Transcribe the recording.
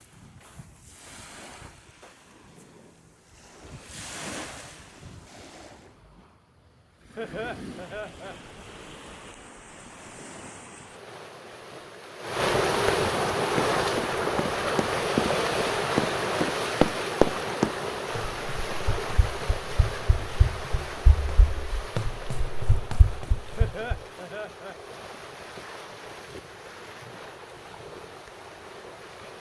(no speech)